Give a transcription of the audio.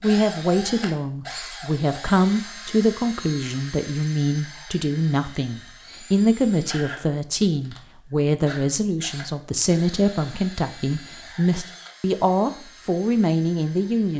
We have waited long. We have come to the conclusion that you mean to do nothing. In the Committee of 13, where the resolutions of the Senator from Kentucky, we are for remaining in the Union.